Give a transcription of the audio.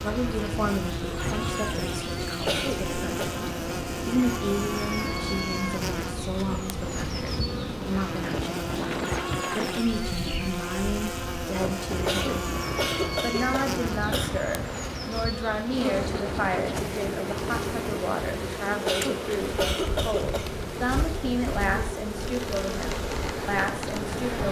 Let me do the farming with you. I'm stepping. Even if alien achievements have been so long as forever, I'm not gonna change. But any change, I'm lying dead to the truth. But Nala did not stir, nor draw near to the fire to drink of the hot pepper water the travelers had brewed from the cold. Thumb came at last and stooped over him.